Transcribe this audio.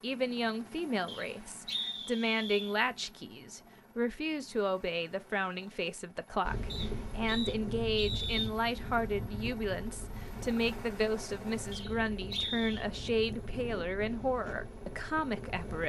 Even young female wraiths, demanding latchkeys, refuse to obey the frowning face of the clock, and engage in light-hearted jubilance to make the ghost of Mrs. Grundy turn a shade paler in horror. A comic apparition